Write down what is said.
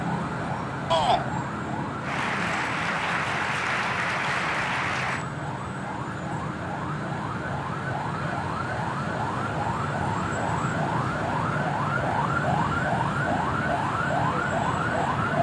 (no speech)